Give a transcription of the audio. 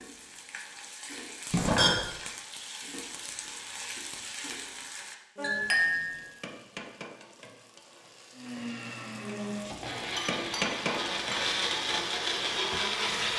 (no speech)